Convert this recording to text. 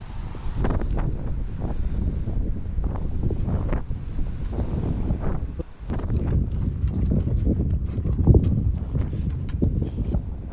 (no speech)